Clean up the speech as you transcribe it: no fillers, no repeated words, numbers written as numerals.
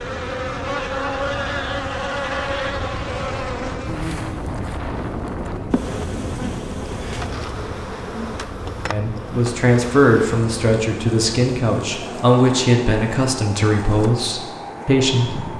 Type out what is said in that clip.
Was transferred from the stretcher to the skin couch on which he had been accustomed to repose. Patient